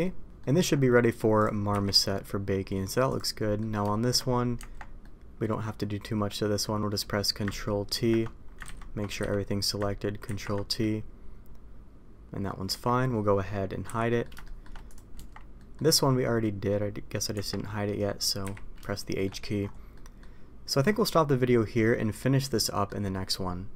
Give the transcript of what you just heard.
And this should be ready for marmoset for baking, so that looks good. Now on this one, we don't have to do too much to this one. We'll just press Control T, make sure everything's selected, Control T, and that one's fine. We'll go ahead and hide it. This one we already did, I guess I just didn't hide it yet, so press the H key. So I think we'll stop the video here and finish this up in the next one.